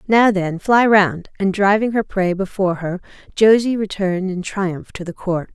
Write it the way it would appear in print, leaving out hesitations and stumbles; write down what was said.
Now then, fly round." And driving her prey before her, Josie returned in triumph to the court.